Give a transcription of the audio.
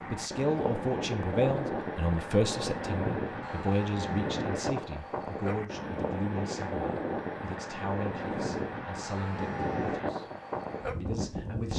But skill or fortune prevailed, and on the 1st of September, the voyagers reached in safety the gorge of the gloomy Savoy, with its towering peaks and sullen dipped waters. Readers, and with